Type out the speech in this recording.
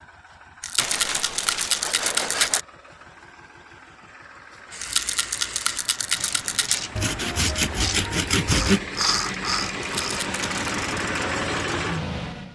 (no speech)